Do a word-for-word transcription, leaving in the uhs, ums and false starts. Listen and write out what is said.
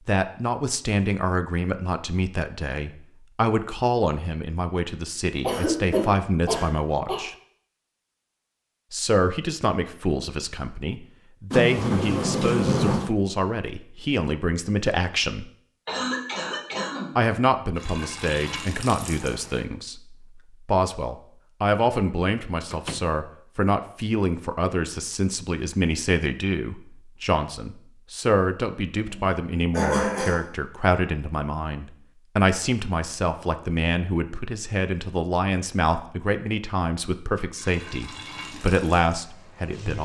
that notwithstanding our agreement not to meet that day, I would call on him in my way to the city and stay five minutes by my watch. Sir, he does not make fools of his company. They whom he exposes are fools already. He only brings them into action. I have not been upon the stage, and cannot do those things. Boswell. I have often blamed myself, sir, for not feeling for others as sensibly as many say they do. Johnson. Sir, don't be duped by them any more. Character crowded into my mind, and I seem to myself like the man who would put his head into the lion's mouth a great many times with perfect safety, but at last had it bit off.